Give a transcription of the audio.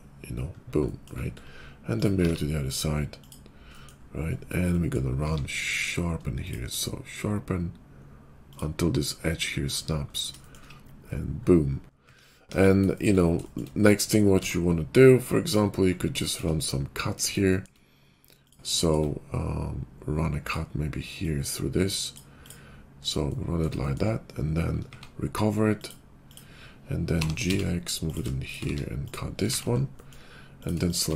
you know, boom, right? And then mirror to the other side, right? And we're gonna run sharpen here. So sharpen until this edge here snaps, and boom. And you know, next thing what you want to do, for example, you could just run some cuts here. So run a cut maybe here through this. So run it like that, and then recover it, and then GX, move it in here and cut this one, and then select